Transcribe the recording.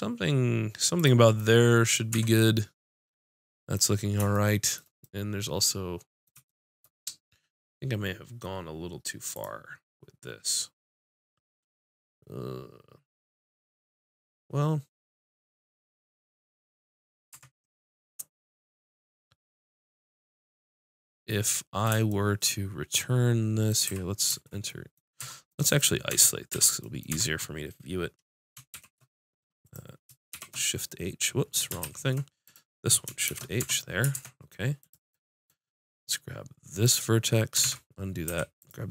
Something about there should be good. That's looking all right. And there's also, I think I may have gone a little too far with this. Well, if I were to return this here, let's actually isolate this because it'll be easier for me to view it. Shift H, whoops, wrong thing. This one, Shift H there, okay. Let's grab this vertex, undo that,